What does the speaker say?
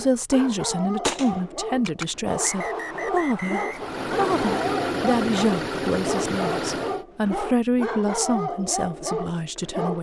Feels dangerous and in a tone of tender distress said, "Father, Father." Daddy Jacques blows his nose, and Frederic Larsan himself is obliged to turn away.